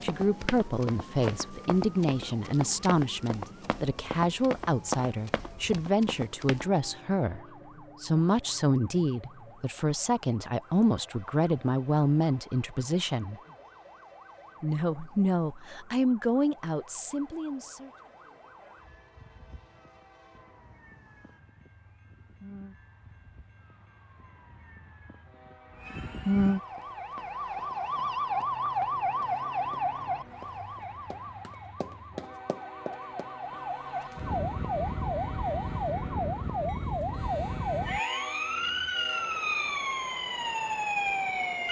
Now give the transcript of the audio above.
She grew purple in the face with indignation and astonishment that a casual outsider should venture to address her. So much so indeed that for a second I almost regretted my well-meant interposition. No, I am going out simply in search.